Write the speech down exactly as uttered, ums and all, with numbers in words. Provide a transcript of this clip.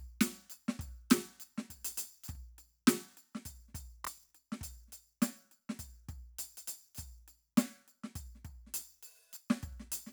(no speech)